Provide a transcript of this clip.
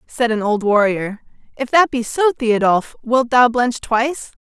said an old warrior. "If that be so, Theodulf, wilt thou blench twice?"